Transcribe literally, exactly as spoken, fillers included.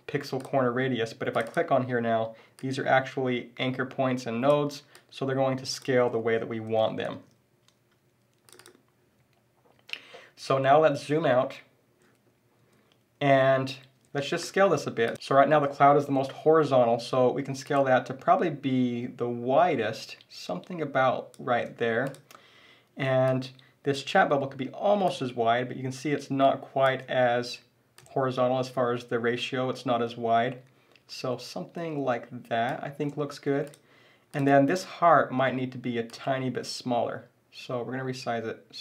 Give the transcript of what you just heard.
pixel corner radius, but if I click on here now, these are actually anchor points and nodes, so they're going to scale the way that we want them. So now let's zoom out and let's just scale this a bit. So right now the cloud is the most horizontal, so we can scale that to probably be the widest, something about right there. And this chat bubble could be almost as wide, but you can see it's not quite as horizontal as far as the ratio. It's not as wide. So something like that I think looks good. And then this heart might need to be a tiny bit smaller. So we're going to resize it